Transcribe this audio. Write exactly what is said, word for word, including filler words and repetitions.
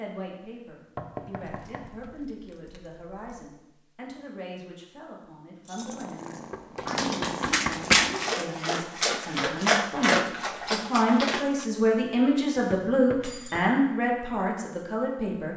That white paper, erected perpendicular to the horizon and to the rays which fell upon it from the lands, shining sometimes through the lands, sometimes from it, to find the places where the images of the blue and red parts of the colored paper